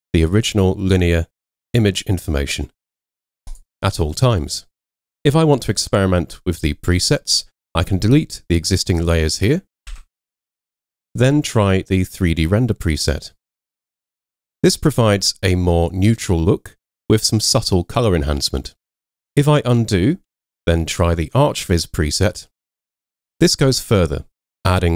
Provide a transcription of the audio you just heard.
the original linear image information at all times. If I want to experiment with the presets, I can delete the existing layers here, then try the 3D render preset. This provides a more neutral look with some subtle color enhancement. If I undo, then try the ArchViz preset, this goes further, adding